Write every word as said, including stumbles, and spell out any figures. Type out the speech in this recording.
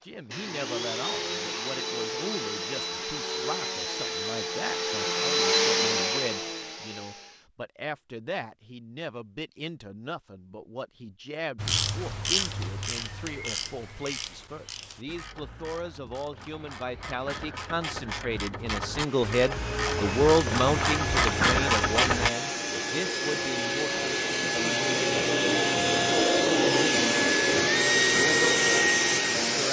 Jim, he never let on that what it was only just a piece of rock or something like that, 'cause always something he read, you know. But after that, he never bit into nothing but what he jabbed his fork into it in three or four places first. These plethoras of all human vitality concentrated in a single head, the world mounting to the brain of one man, this would be mortal civilization.